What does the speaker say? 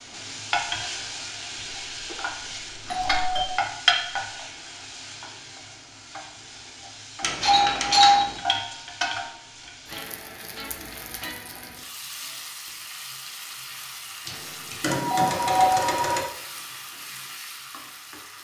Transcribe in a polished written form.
(no speech)